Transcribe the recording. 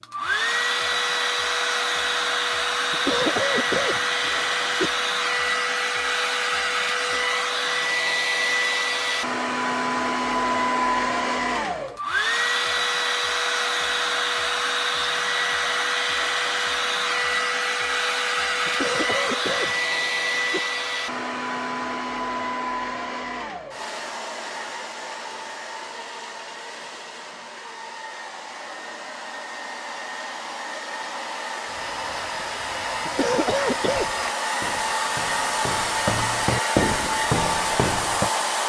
(no speech)